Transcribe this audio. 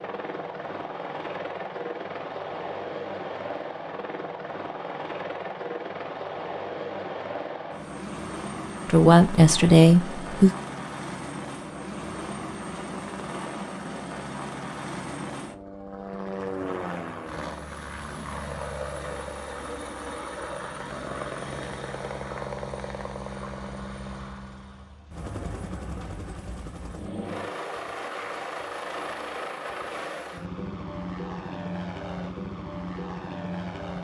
For what yesterday?